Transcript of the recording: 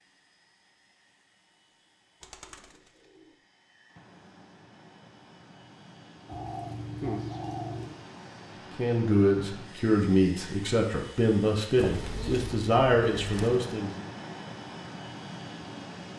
Canned goods, cured meats, etc. Bin thus fitting. This desire is for those things.